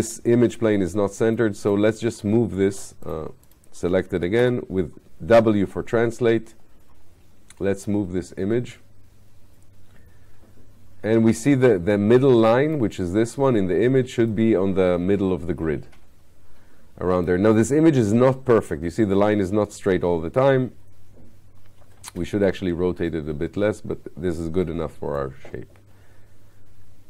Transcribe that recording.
This image plane is not centered, so let's just move this, select it again with W for translate. Let's move this image. And we see the middle line, which is this one in the image, should be on the middle of the grid, around there. Now this image is not perfect. You see the line is not straight all the time. We should actually rotate it a bit less, but this is good enough for our shape.